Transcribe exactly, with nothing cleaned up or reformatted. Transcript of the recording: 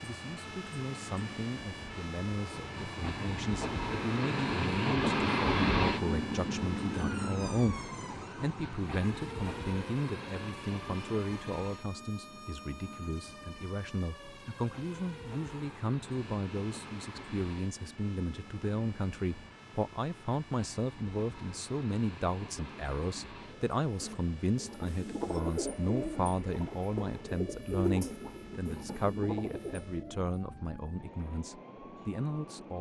It is useful to know something of the manners of different nations that we may be enabled to form a correct judgment regarding our own, and be prevented from thinking that everything contrary to our customs is ridiculous and irrational. A conclusion usually come to by those whose experience has been limited to their own country, for I found myself involved in so many doubts and errors that I was convinced I had advanced no farther in all my attempts at learning than the discovery at every turn of my own ignorance. The annals